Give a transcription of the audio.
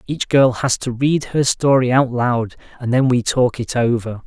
Each girl has to read her story out loud and then we talk it over.